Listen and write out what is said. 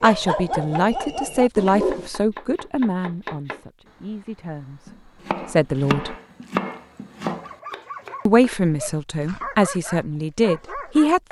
I shall be delighted to save the life of so good a man on such easy terms, said the Lord. Away from Mistletoe, as he certainly did, he had